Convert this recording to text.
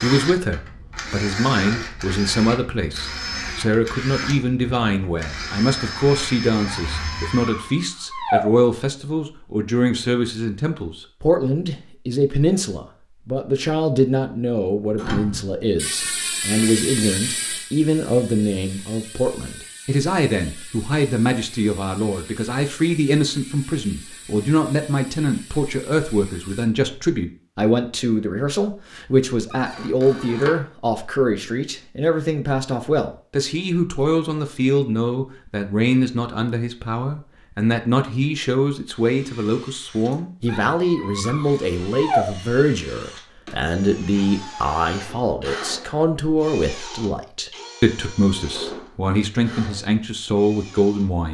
He was with her, but his mind was in some other place. Sarah could not even divine where. I must of course see dances, if not at feasts, at royal festivals, or during services in temples. Portland is a peninsula, but the child did not know what a peninsula is, and was ignorant even of the name of Portland. It is I, then, who hide the majesty of our Lord, because I free the innocent from prison, or do not let my tenant torture earth-workers with unjust tribute. I went to the rehearsal, which was at the old theatre off Curry Street, and everything passed off well. Does he who toils on the field know that rain is not under his power, and that not he shows its way to the locust swarm? The valley resembled a lake of verdure, and the eye followed its contour with delight. It took Tutmosis, while he strengthened his anxious soul with golden wine.